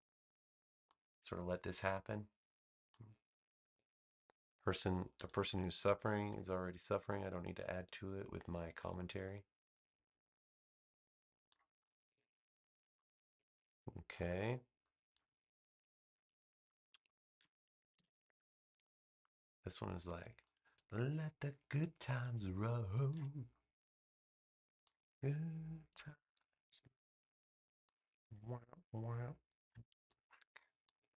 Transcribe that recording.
sort of let this happen. The person who's suffering is already suffering. I don't need to add to it with my commentary. Okay. This one is like, let the good times roll. Good times. Wow, wow.